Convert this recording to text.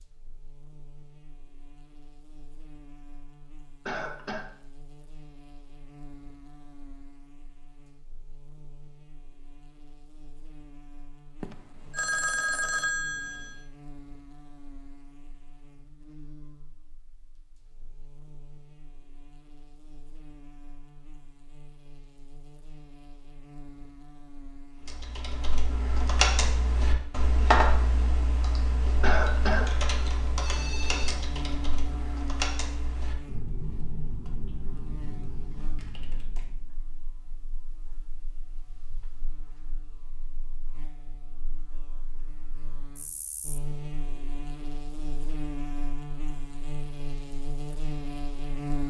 (no speech)